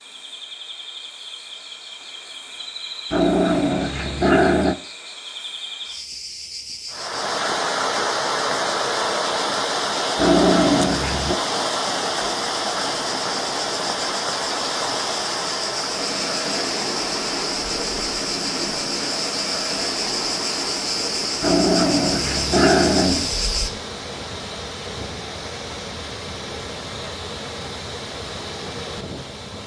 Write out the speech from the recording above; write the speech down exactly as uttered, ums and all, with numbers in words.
(no speech)